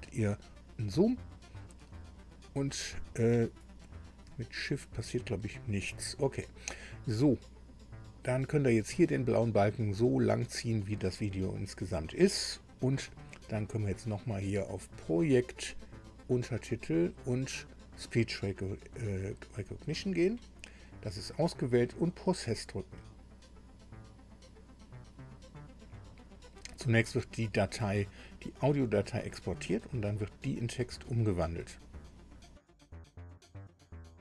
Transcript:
ihr einen Zoom und mit Shift passiert, glaube ich, nichts. Okay, so, dann könnt ihr jetzt hier den blauen Balken so lang ziehen, wie das Video insgesamt ist. Und dann können wir jetzt nochmal hier auf Projekt, Untertitel und Speech Recognition gehen. Das ist ausgewählt und Prozess drücken. Zunächst wird die Audiodatei exportiert und dann wird die in Text umgewandelt.